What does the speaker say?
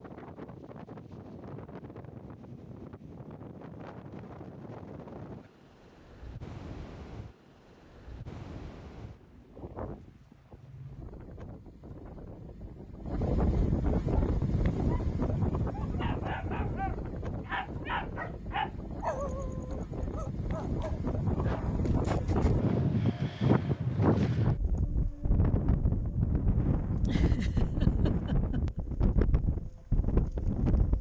(no speech)